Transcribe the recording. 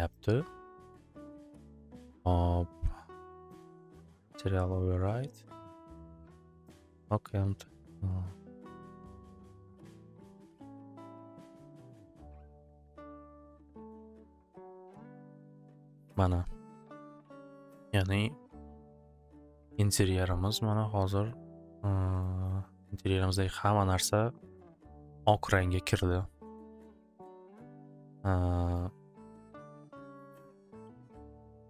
Chapter. Material override. Okay. Mana. Ya'ni interyerimiz mana hozir interyerimizdagi hamma narsa oq rangga kirdi.